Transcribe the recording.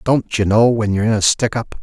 Don't you know when you're in a stick-up?